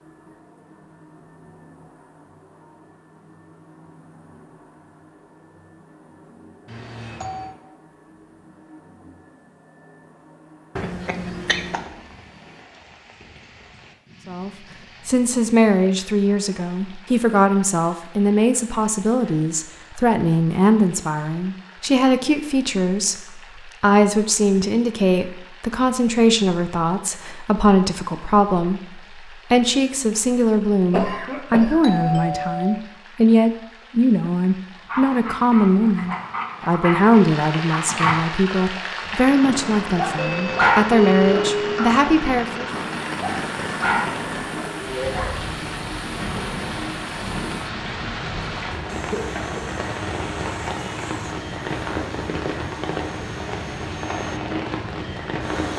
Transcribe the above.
Since his marriage 3 years ago, he forgot himself in the maze of possibilities, threatening and inspiring. She had acute features, eyes which seemed to indicate the concentration of her thoughts upon a difficult problem, and cheeks of singular bloom. I'm born out of my time, and yet, you know, I'm not a common woman. I've been hounded out of my skin by people very much like that family. At their marriage, the happy pair